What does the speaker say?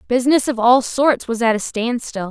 Business of all sorts was at a standstill.